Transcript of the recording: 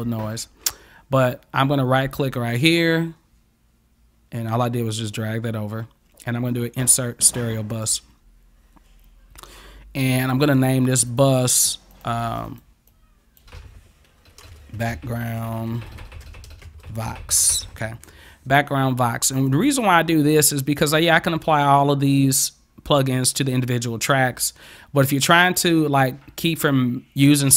noise. But I'm going to right click right here. And all I did was just drag that over. And I'm going to do an insert stereo bus. And I'm going to name this bus background Vox. Okay. Background Vox. And the reason why I do this is because I can apply all of these plugins to the individual tracks. But if you're trying to like keep from using